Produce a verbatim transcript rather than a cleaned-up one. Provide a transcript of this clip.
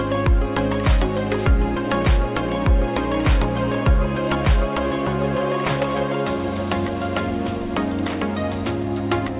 (no speech)